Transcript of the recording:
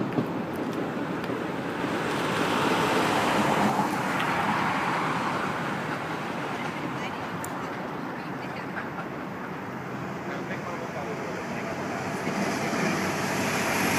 (no speech)